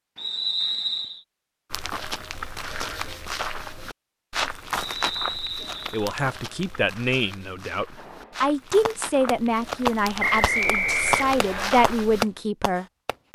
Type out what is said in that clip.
It will have to keep that name, no doubt. I didn't say that Matthew and I had absolutely decided that we wouldn't keep her.